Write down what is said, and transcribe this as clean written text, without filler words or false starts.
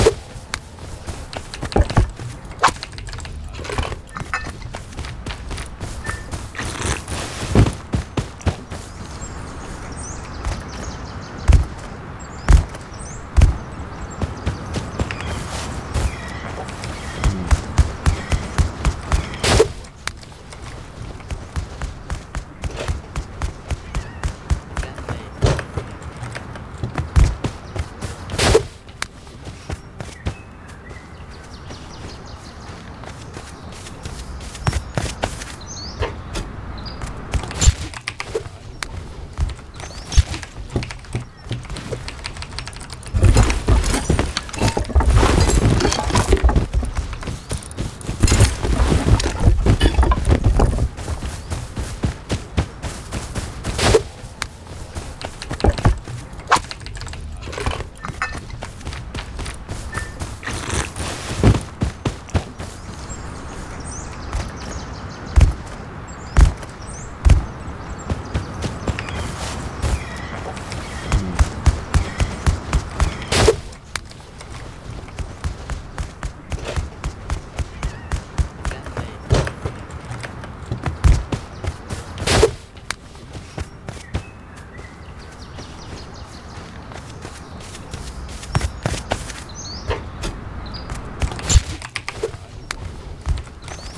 (no speech)